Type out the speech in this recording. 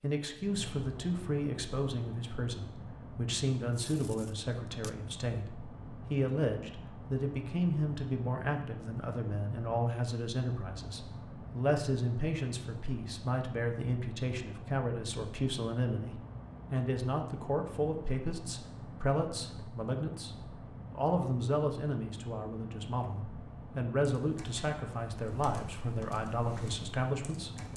in excuse for the too free exposing of his person, which seemed unsuitable in a Secretary of State. He alleged that it became him to be more active than other men in all hazardous enterprises, lest his impatience for peace might bear the imputation of cowardice or pusillanimity. And is not the court full of papists, prelates, malignants, all of them zealous enemies to our religious model, and resolute to sacrifice their lives for their idolatrous establishments?